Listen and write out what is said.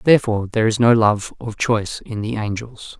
Therefore, there is no love or choice in the angels.